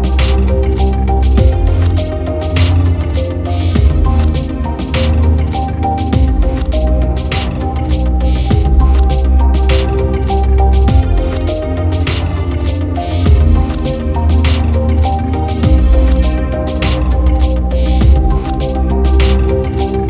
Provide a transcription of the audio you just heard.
(no speech)